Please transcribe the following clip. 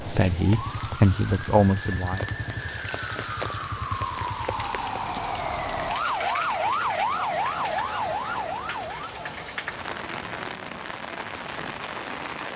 said he, and he looked almost alive.